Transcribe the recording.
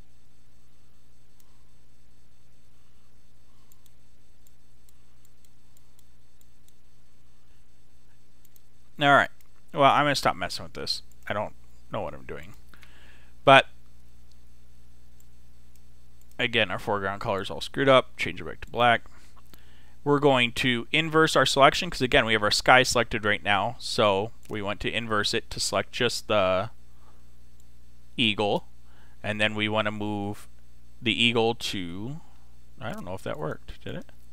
Alright. Well, I'm going to stop messing with this. I don't know what I'm doing. But, again, our foreground color is all screwed up. Change it back to black. We're going to inverse our selection because, again, we have our sky selected right now. So we want to inverse it to select just the eagle. And then we want to move the eagle to... I don't know if that worked. Did it?